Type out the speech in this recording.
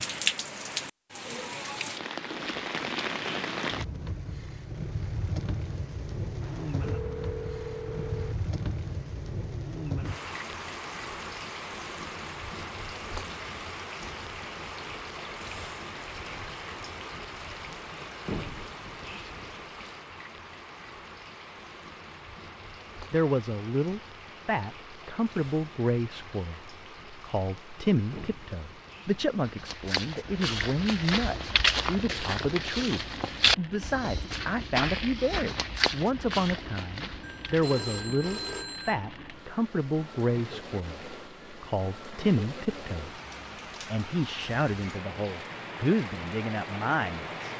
There was a little, fat, comfortable gray squirrel called Timmy Tiptoes. The chipmunk explained that it had rained nuts through the top of the tree. Besides, I found a few berries. Once upon a time, there was a little, fat, comfortable gray squirrel called Timmy Tiptoes. And he shouted into the hole, "Who's been digging up my nuts?"